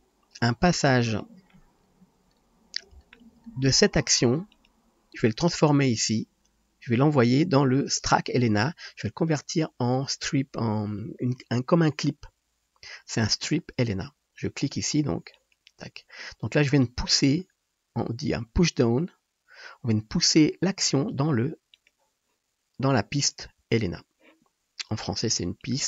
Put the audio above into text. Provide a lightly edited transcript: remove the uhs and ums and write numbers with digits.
un passage de cette action, je vais le transformer ici, je vais l'envoyer dans le Strack Elena, je vais le convertir en strip, comme un clip. C'est un strip Elena. Je clique ici, donc, tac. Donc là, je viens de pousser, on dit un push down, on vient de pousser l'action dans la piste Elena. En français, c'est une piste.